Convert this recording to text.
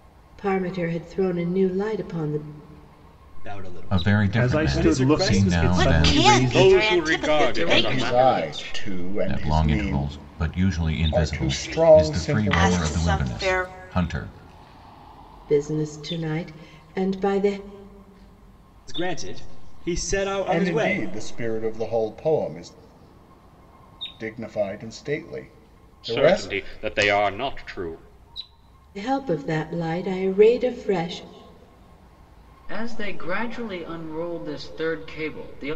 Parmiter had thrown a new light upon the... A very different man. As I stood looking now and then, those who regard his eyes too, and at long intervals, but usually invisible, is the free roamer of the wilderness, Hunter. Business tonight, and by the... Granted, he set out on his way. And indeed, the spirit of the whole poem is dignified and stately. Certainty that they are not true. With the help of that light, I arrayed afresh. As they gradually unrolled this third cable, the